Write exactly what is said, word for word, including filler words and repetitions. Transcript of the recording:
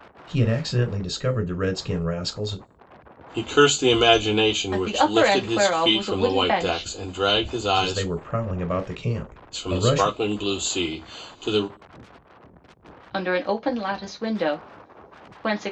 He had accidentally discovered the redskin rascals. He cursed the imagination which lifted his feet from the white decks and dragged his eyes as they were prowling about the camp. From the sparkling blue sea to the... under an open lattice window, whence